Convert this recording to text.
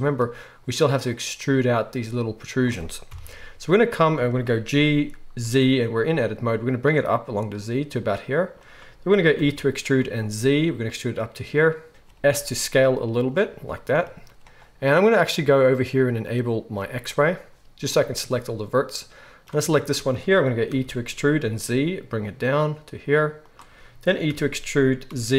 Remember, we still have to extrude out these little protrusions. So we're going to come and we're going to go G, Z, and we're in edit mode. We're going to bring it up along the Z to about here. We're going to go E to extrude and Z. We're going to extrude it up to here. S to scale a little bit like that. And I'm going to actually go over here and enable my X-ray just so I can select all the verts. Let's select this one here. I'm going to go E to extrude and Z, bring it down to here. Then E to extrude Z.